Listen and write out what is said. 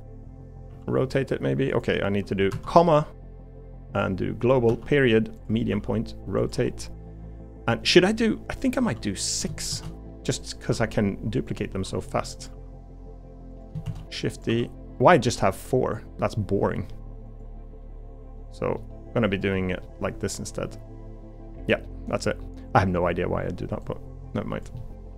Rotate it maybe. Okay, I need to do comma and do global period, medium point, rotate. And should I do, I think I might do 6, just because I can duplicate them so fast. Shift D. Why just have 4? That's boring. So I'm gonna be doing it like this instead. Yeah, that's it. I have no idea why I do that, but never mind.